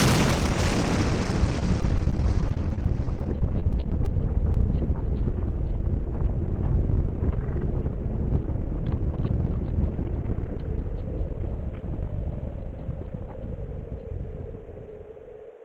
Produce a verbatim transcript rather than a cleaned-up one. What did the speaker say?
(no speech)